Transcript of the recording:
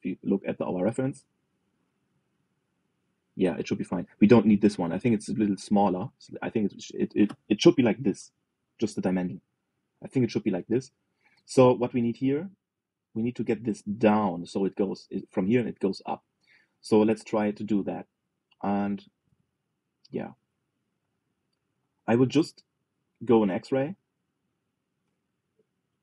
If you look at our reference, yeah, it should be fine. We don't need this one. I think it's a little smaller. So I think it should be like this, just the dimension. I think it should be like this. So what we need here, we need to get this down. So it goes from here and it goes up. So let's try to do that. And yeah, I would just go in X-ray.